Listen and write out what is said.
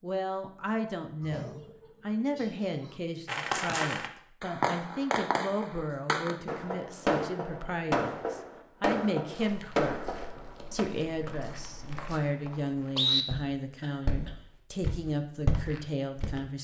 Well, I don't know. I never had occasion to try it, but I think if Lowborough were to commit such improprieties, I'd make him clerk. "What's your address?" inquired a young lady behind the counter, taking up the curtailed conversation.